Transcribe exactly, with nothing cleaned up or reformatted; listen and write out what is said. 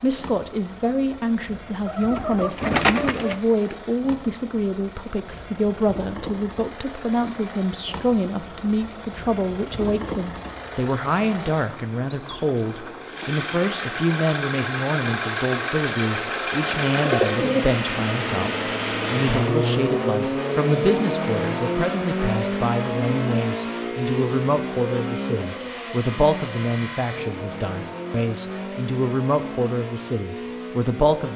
Miss Scott is very anxious to have Yon promise that you will avoid all disagreeable topics with your brother till the doctor pronounces him strong enough to meet the trouble which awaits him." They were high and dark and rather cold. In the first, a few men were making ornaments of gold filigree, each man at a little bench by himself, beneath a little shaded light. From the business quarter they presently passed by the lame ways into a remote quarter of the city, where the bulk of the manufactures was done. Ways into a remote quarter of the city, where the bulk of